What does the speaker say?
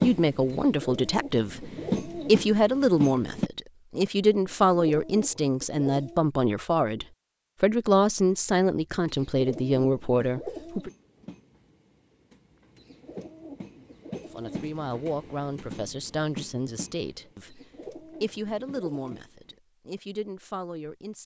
You'd make a wonderful detective if you had a little more method, if you didn't follow your instincts and that bump on your forehead." Frederick Lawson silently contemplated the young reporter, who on a 3-mile walk round Professor Stangerson's estate. "If you had a little more method, if you didn't follow your instincts..."